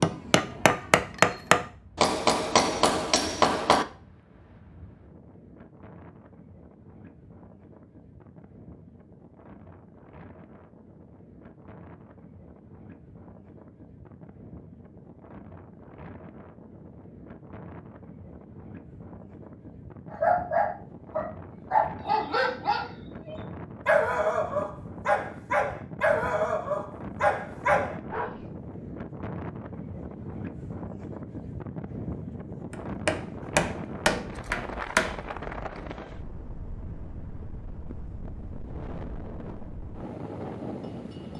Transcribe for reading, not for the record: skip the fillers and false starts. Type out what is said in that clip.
(no speech)